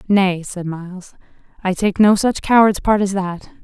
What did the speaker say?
"Nay," said Myles, "I take no such coward's part as that.